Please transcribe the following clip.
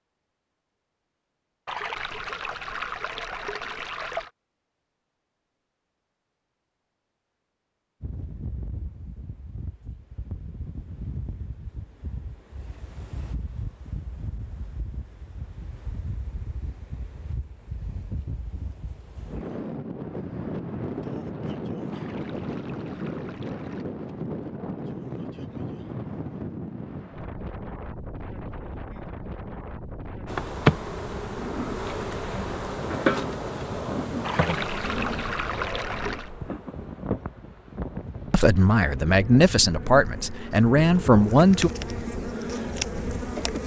Admired the magnificent apartments and ran from one to